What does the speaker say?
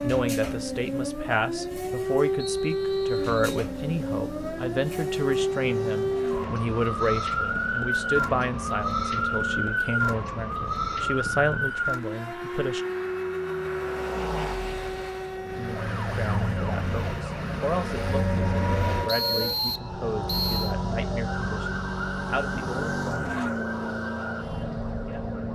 Knowing that the state must pass before he could speak to her with any hope, I ventured to restrain him when he would have raised her, and we stood by in silence until she became more tranquil. She was silently trembling. He put a down for that purpose, or else it looked as if it had gradually decomposed into that nightmare condition. Out of the old